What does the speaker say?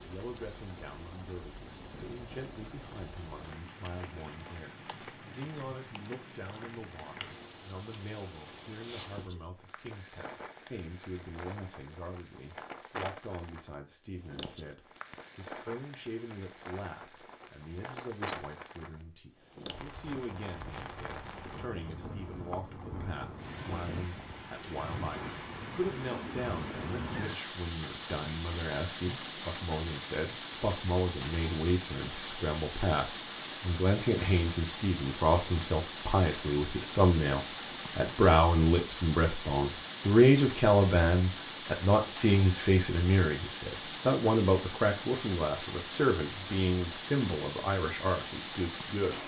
Yellow dressing down on villages, skating gently behind him on the mile-worn Glen. Leaning on it, he looked down on the water, and on the mailboat clearing the harbour mouth of Kingstown. Haines, who had been laughing guardedly, walked on beside Stephen and said. His clean-shaven lips laughed, and the edges of his white glittering teeth. "I'll see you again," Haines said, turning as Stephen walked up the path and smiling at wild-eyed. "You could have knelt down and licked Mitch when you're done," Mother asked you, Buck Mulligan said. Buck Mulligan made way for him to scramble past, and glancing at Haines and Stephen crossed himself piously with his thumbnail at brow and lips and breastbone. "The rage of Caliban at not seeing his face in a mirror," he said. "That one about the cracked looking-glass of a servant being the symbol of Irish art is good.